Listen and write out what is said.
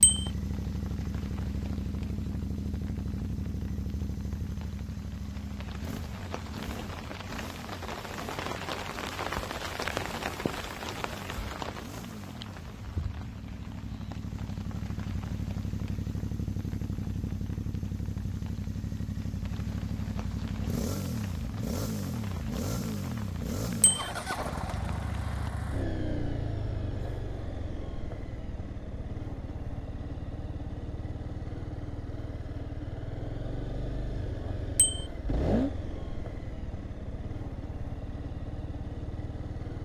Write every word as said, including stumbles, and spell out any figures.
(no speech)